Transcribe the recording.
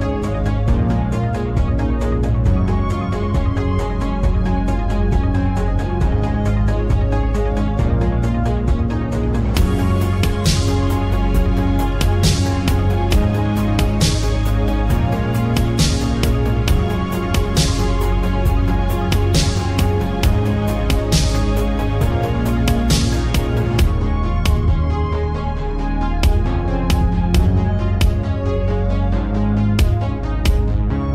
(no speech)